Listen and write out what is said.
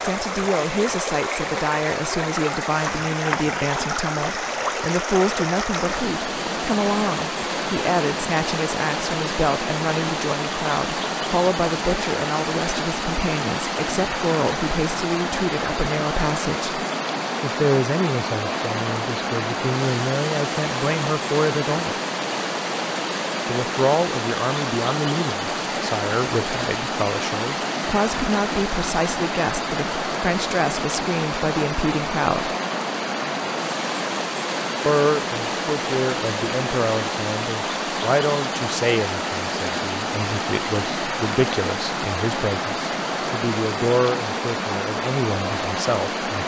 sent to Dio his Ascites of the Dire as soon as he had divined the meaning of the advancing tumult. "And the fools do nothing but hoot. Come along," he added, snatching his ax from his belt and running to join the crowd, followed by the butcher and all the rest of his companions, except Goro, who hastily retreated up a narrow passage. "If there is any misunderstanding or discord between you and Mary, I can't blame her for it at all." "The withdrawal of your army beyond the Nivens, sire," replied Falashon. The cause could not be precisely guessed, but a French dress was screened by the impeding crowd. "A courtier of the Emperor Alexander, why don't you say anything?" said he, as if it was ridiculous in his presence to be the adorer and courtier of anyone but himself, and